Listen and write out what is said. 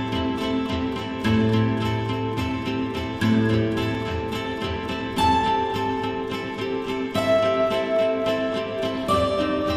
(no speech)